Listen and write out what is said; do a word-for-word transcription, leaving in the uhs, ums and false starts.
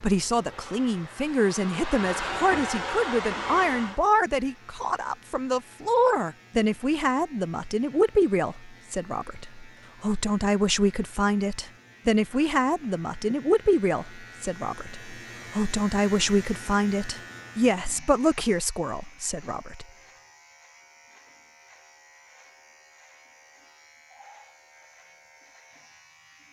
but he saw the clinging fingers and hit them as hard as he could with an iron bar that he caught up from the floor. Then if we had the mutton, it would be real, said Robert. Oh, don't I wish we could find it. Then if we had the mutton, it would be real, said Robert. Oh, don't I wish we could find it. Yes, but look here, Squirrel, said Robert.